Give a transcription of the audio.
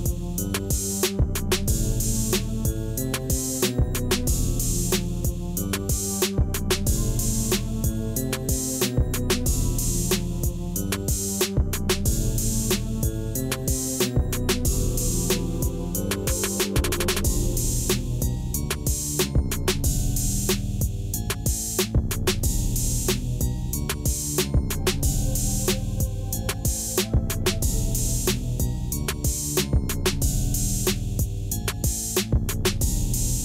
(no speech)